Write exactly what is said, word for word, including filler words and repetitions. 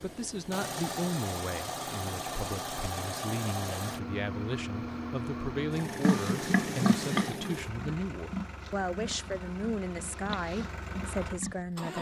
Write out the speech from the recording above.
But this is not the only way in which public opinion is leading them to the abolition of the prevailing order and the substitution of the new order. Well, wish for the moon in the sky, said his grandmother.